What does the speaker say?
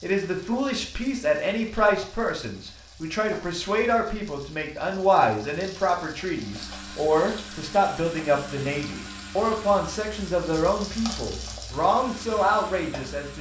It is the foolish peace-at-any-price persons who try to persuade our people to make unwise and improper treaties, or to stop building up the navy, or upon sections of their own people wrongs so outrageous as to